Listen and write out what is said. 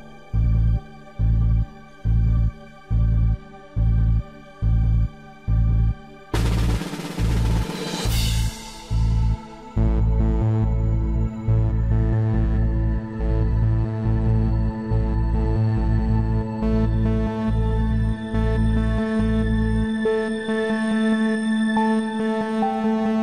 (no speech)